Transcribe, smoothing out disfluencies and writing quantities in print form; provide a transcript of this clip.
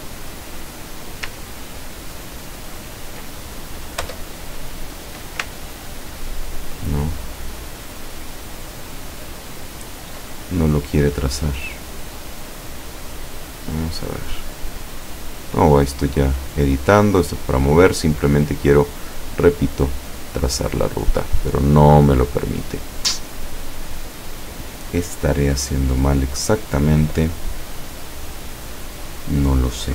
No lo quiere trazar. Vamos a ver. No, estoy ya editando. Esto es para mover. Simplemente quiero, repito, trazar la ruta, pero no me lo permite. ¿Qué estaré haciendo mal exactamente? No lo sé.